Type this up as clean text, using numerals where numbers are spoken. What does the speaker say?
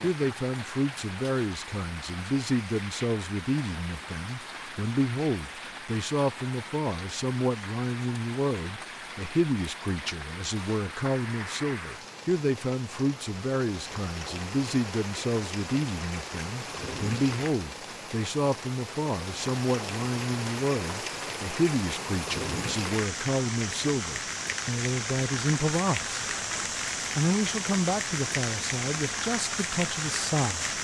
Here they found fruits of various kinds and busied themselves with eating of them, when behold, they saw from afar, somewhat lying in the road, a hideous creature, as it were a column of silver. Here they found fruits of various kinds and busied themselves with eating of them, when behold, they saw from afar, somewhat lying in the road, a hideous creature, as it were a column of silver. That is in Provence. And then we shall come back to the fireside with just the touch of the sigh.